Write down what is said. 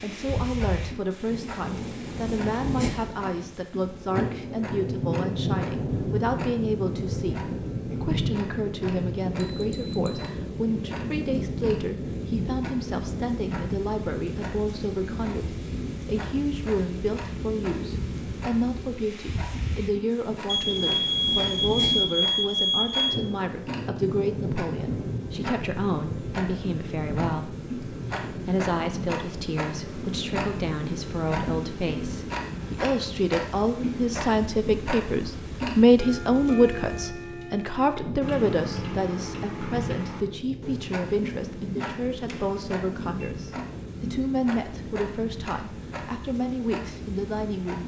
And so I learnt for the first time that a man might have eyes that looked dark and beautiful and shining without being able to see. The question occurred to him again with greater force when 3 days later he found himself standing in the library at Bolsover Convent, a huge room built for use, and not for beauty, in the year of Waterloo, for a Bolsover who was an ardent admirer of the great Napoleon. She kept her own, and became it very well. And his eyes filled with tears, which trickled down his furrowed old face. He illustrated all his scientific papers, made his own woodcuts, and carved the reredos that is at present the chief feature of interest in the church at Bolsover Conyers. The two men met for the first time, after many weeks, in the dining room